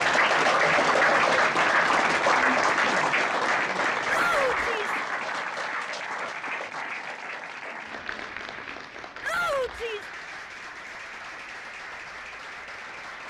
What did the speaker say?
(no speech)